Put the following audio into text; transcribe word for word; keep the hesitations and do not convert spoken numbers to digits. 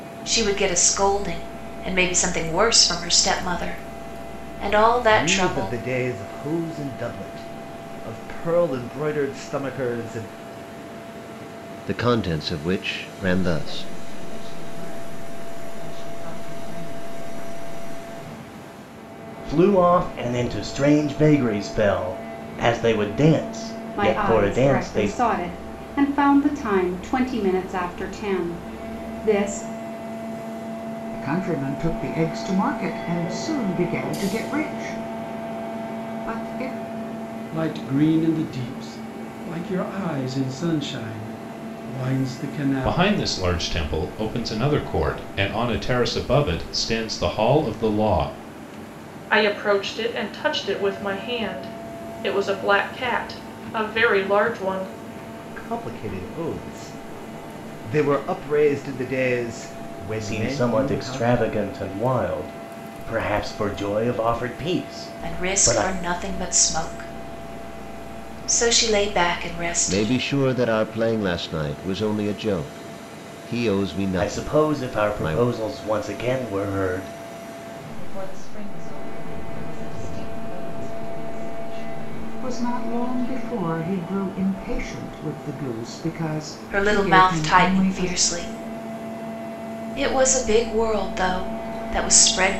She would get a scolding, and maybe something worse from her stepmother. And all that These trouble... These are the days of hose and doublet, of pearl-embroidered stomachers, and... the contents of which ran thus. Flew off and into strange vagaries fell, as they would dance. My Yet for eyes a dance they sought it, and found the time twenty minutes after ten. This... The countryman took the eggs to market and soon began to get rich. But it... Light green in the deeps, like your eyes in sunshine, winds the canal. Behind this large temple opens another court, and on a terrace above it stands the Hall of the Law. I approached it and touched it with my hand. It was a black cat, a very large one. Complicated oaths. They were upraised in the days when seemed somewhat extravagant and wild, perhaps for joy of offered peace. And risk for I... nothing but smoke. So she lay back and rested. May be sure that our playing last night was only a joke. He owes me nothing. I suppose if our proposals my... once again were heard. Before the spring was over, it was not long before he grew impatient with the goose because... Her little mouth tightened fiercely. It was a big world, though, that was spread